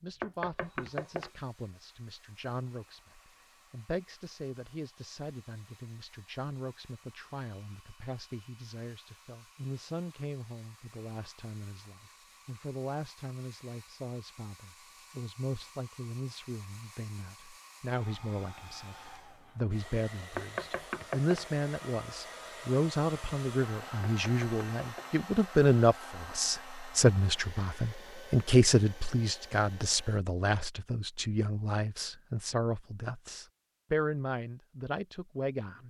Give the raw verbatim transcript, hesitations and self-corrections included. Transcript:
Mister Boffin presents his compliments to Mister John Rokesmith, and begs to say that he has decided on giving Mister John Rokesmith a trial in the capacity he desires to fill. When the son came home for the last time in his life, and for the last time in his life saw his father, it was most likely in this room that they met. Now he's more like himself, though he's badly bruised. And this man that was, rose out upon the river on his usual way. It would have been enough for us, said Mister Boffin, in case it had pleased God to spare the last of those two young lives and sorrowful deaths. Bear in mind that I took Weg on